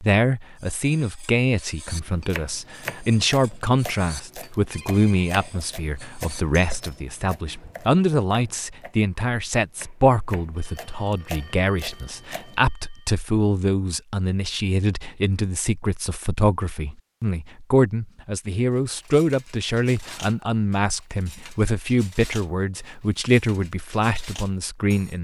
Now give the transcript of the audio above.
There, a scene of gaiety confronted us, in sharp contrast with the gloomy atmosphere of the rest of the establishment. Under the lights, the entire set sparkled with a tawdry garishness, apt to fool those uninitiated into the secrets of photography. Gordon, as the hero, strode up to Shirley and unmasked him with a few bitter words which later would be flashed upon the screen in